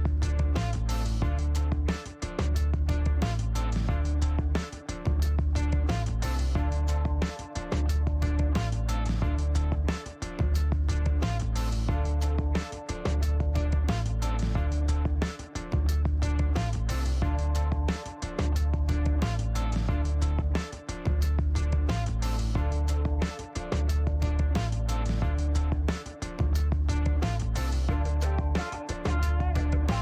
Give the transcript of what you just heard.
(no speech)